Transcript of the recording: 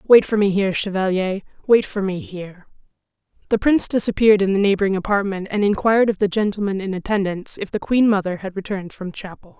Wait for me here, Chevalier. Wait for me here." The prince disappeared in the neighboring apartment and inquired of the gentleman in attendance if the Queen Mother had returned from chapel.